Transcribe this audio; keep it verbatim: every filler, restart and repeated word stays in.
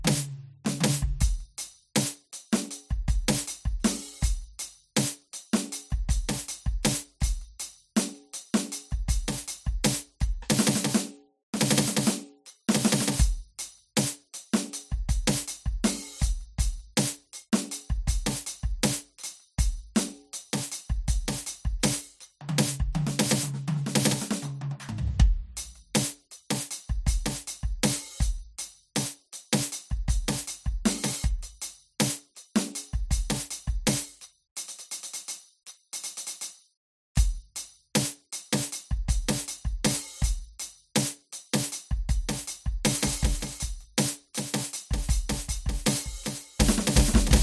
(no speech)